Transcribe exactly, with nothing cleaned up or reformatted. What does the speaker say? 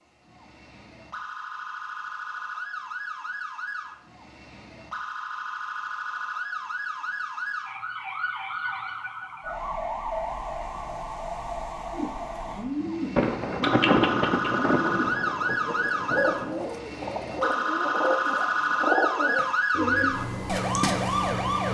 (no speech)